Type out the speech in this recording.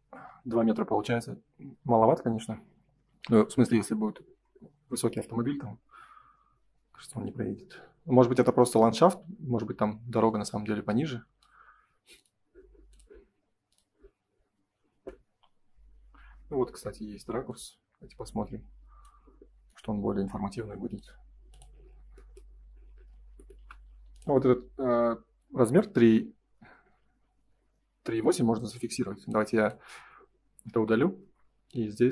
2 метра получается маловато, конечно. Ну, в смысле, если будет высокий автомобиль, там, кажется, он не проедет. Может быть, это просто ландшафт, может быть, там дорога на самом деле пониже. Ну, вот, кстати, есть ракурс. Давайте посмотрим, что он более информативный будет. Вот этот размер 3,8 можно зафиксировать. Давайте я это удалю. И здесь